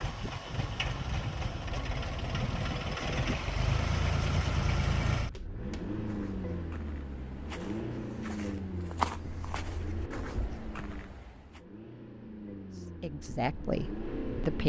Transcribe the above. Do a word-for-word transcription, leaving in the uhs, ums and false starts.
Exactly. The